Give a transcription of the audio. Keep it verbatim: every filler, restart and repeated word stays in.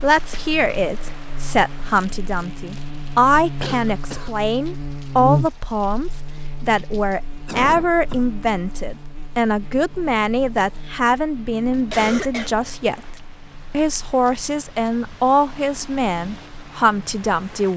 "Let's hear it," said Humpty Dumpty. "I can explain all the poems that were ever invented, and a good many that haven't been invented just yet." His horses and all his men, Humpty Dumpty